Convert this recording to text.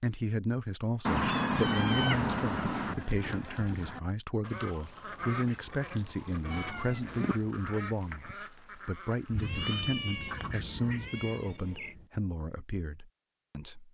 And he had noticed also that when midnight struck, the patient turned his eyes toward the door with an expectancy in them which presently grew into a longing, but brightened into contentment as soon as the door opened and Laura appeared.